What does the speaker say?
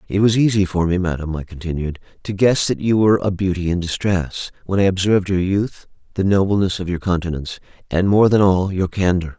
"It was easy for me, madam," I continued, "to guess that you were a beauty in distress, when I observed your youth, the nobleness of your countenance, and more than all, your candor.